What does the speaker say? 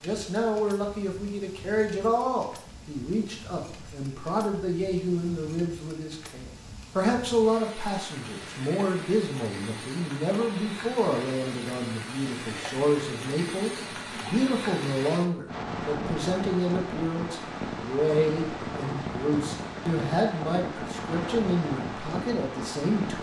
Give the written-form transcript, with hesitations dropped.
Just now we're lucky if we get a carriage at all. He reached up and prodded the Jehu in the ribs with his cane. Perhaps a lot of passengers, more dismal looking, never before landed on the beautiful shores of Naples. Beautiful no longer, but presenting an appearance gray and gruesome. You had my prescription in your pocket at the same time.